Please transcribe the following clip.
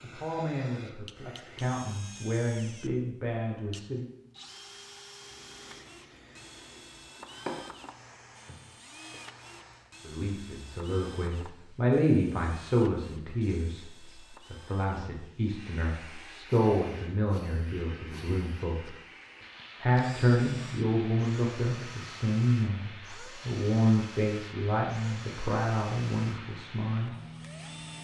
A tall man with a perplexed countenance, wearing a big badge, was sitting. Relief in soliloquy. My lady finds solace in tears. The flaccid Easterner stole at the millinery deals of the roomful. Half turning, the old woman looked up at the same man. Her worn face lightened with a proud, wonderful smile.